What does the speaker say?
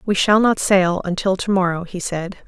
"We shall not sail until tomorrow," he said.